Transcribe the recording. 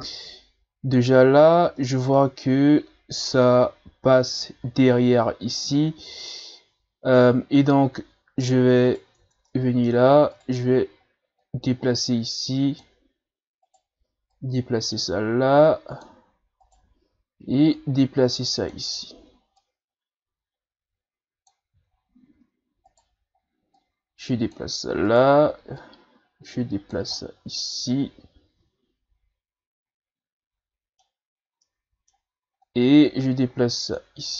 Déjà là, je vois que ça passe derrière ici. Et donc, je vais venir là, je vais déplacer ici, déplacer ça là, et déplacer ça ici. Je déplace ça là, je déplace ça ici. Et je déplace ça ici.